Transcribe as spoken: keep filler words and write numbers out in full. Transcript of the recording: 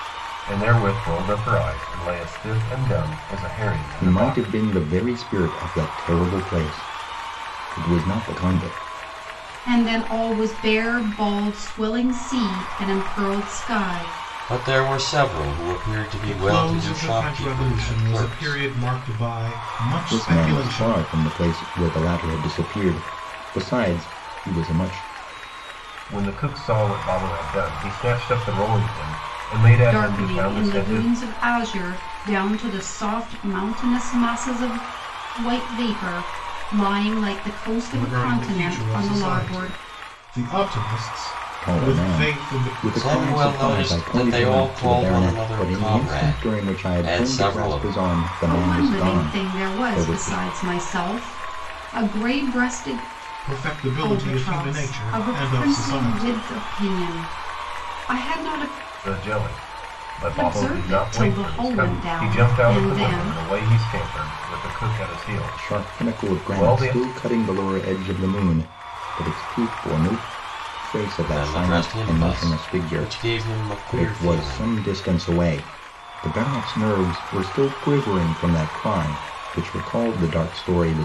And therewith rolled up her eyes, and lay as stiff and dumb as a herring. He might have been the very spirit of that terrible place. It was not the convict. And then all was bare, bald, swelling sea and empearled sky. But there were several who appeared to be well-to-do shopkeepers. The close of the French Revolution was a period marked by much this speculation. Man was far from the place where the latter had disappeared. Besides, he was a much... When the cook saw what Baba had done, he snatched up the rolling pin and made at him to found in lagoons of azure down to the soft mountainous masses of white vapor lying like the coast of a continent on the larboard. The optimists, with faith in the... With Samuel noticed that they all called one another comrade, during which I had and several of them. On, the but one living gone. Thing there was besides myself, a grey-breasted perfectibility of human nature of a and of society. With opinion. I had not a... The jelly. But Bobo did not wait for his coming. He jumped out of the window and away he scampered, with the cook at his heels. A sharp pinnacle of granite well, still cutting the lower edge of the moon, but its peak bore no trace of that silent and motionless figure. Which gave him a queer it was feeling. Some distance away. The baronet's nerves were still quivering from that cry, which recalled the dark story